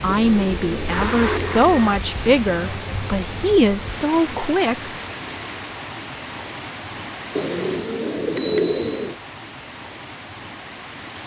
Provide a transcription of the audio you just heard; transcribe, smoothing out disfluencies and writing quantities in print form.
I may be ever so much bigger, but he is so quick.